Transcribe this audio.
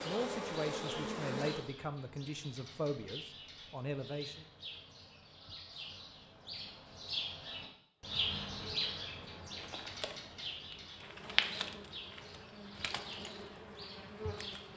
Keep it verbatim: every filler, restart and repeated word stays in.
and all situations which may later become the conditions of phobias on elevation.